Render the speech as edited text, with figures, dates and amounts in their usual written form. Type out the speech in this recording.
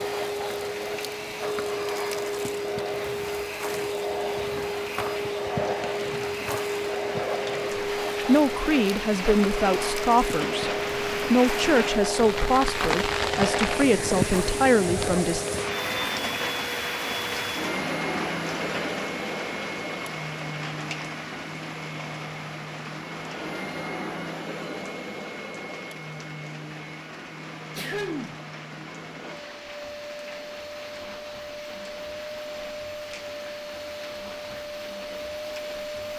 No creed has been without scoffers. No church has so prospered as to free itself entirely from this.